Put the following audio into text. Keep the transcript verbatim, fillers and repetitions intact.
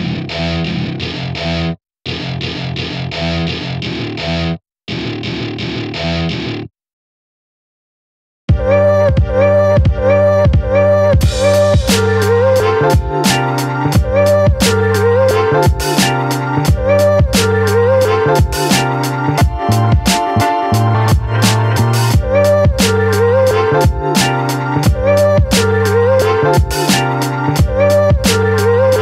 (no speech)